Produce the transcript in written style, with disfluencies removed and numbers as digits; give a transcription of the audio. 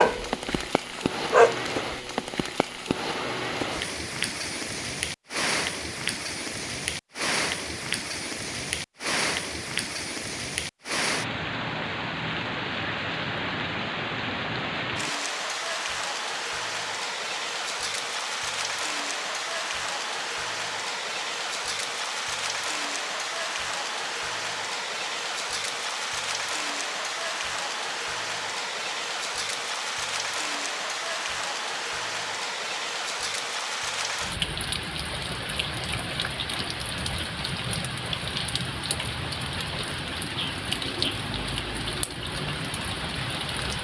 (no speech)